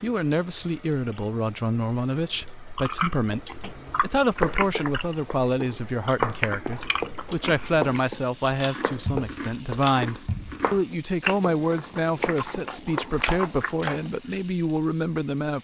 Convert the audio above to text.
You are nervously irritable, Rodron Romanovich, by temperament. It's out of proportion with other qualities of your heart and character, which I flatter myself I have to some extent divined. Will you take all my words now for a set speech prepared beforehand, but maybe you will remember them after.